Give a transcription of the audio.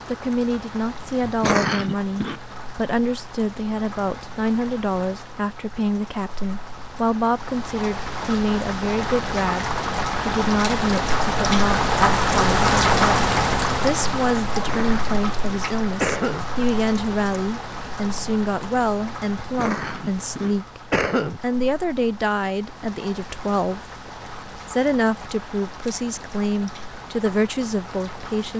The committee did not see $1 of their money, but understood they had about $900 after paying the captain. While Bob considered he made a very good grab, he did not admit he could not have fired so far. This was the turning point of his illness. He began to rally, and soon got well and plump and sleek, and the other day died at the age of 12. Said enough to prove Pussy's claim to the virtues of both patience